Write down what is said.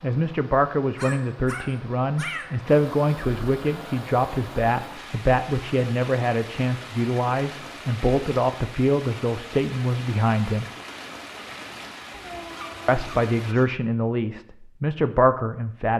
As Mr. Barker was running the 13th run, instead of going to his wicket, he dropped his bat, a bat which he had never had a chance to utilize, and bolted off the field as though Satan was behind him. Impressed by the exertion in the least, Mr. Barker emphatically